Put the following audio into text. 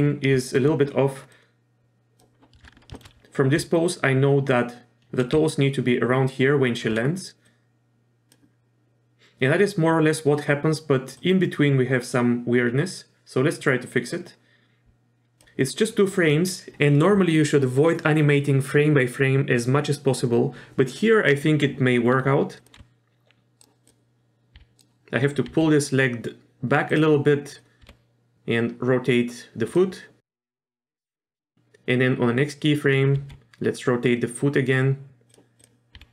is a little bit off. From this pose, I know that the toes need to be around here when she lands. And that is more or less what happens, but in between we have some weirdness. So let's try to fix it. It's just 2 frames, and normally you should avoid animating frame by frame as much as possible, but here I think it may work out. I have to pull this leg back a little bit and rotate the foot. And then on the next keyframe, let's rotate the foot again.